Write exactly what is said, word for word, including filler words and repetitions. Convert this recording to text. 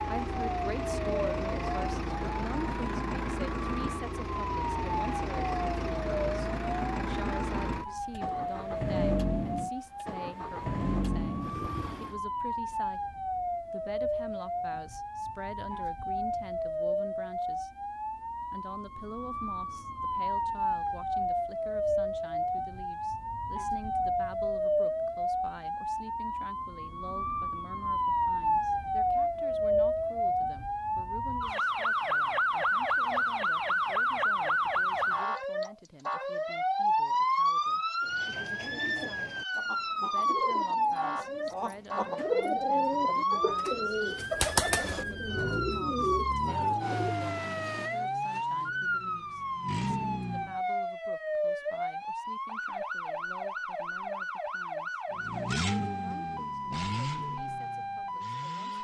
I've heard great store of those verses, but none from this being said three sets of couplets had once heard from three girls. Shahrazad perceived the dawn of day, and ceased saying her permitted say. It was a pretty sight. The bed of hemlock boughs, spread under a green tent of woven branches, and on the pillow of moss, the pale child watching the flicker of sunshine through the leaves, listening to the babble of a brook close by, or sleeping tranquilly, lulled by the murmur of the pines. Their captors were not cruel to them, for Reuben was a stout fellow, and Hamster Umaganda had heard his own with the boys who would have tormented him if he had been feeble or cowardly. It was a pretty sight. The bed of hemlock boughs, spread under a green tent of woven branches, and on the pillow of moss, the pale child watching the flicker of sunshine through the leaves, listening to the babble of a brook close by, or sleeping tranquilly, lulled by the murmur of the pines.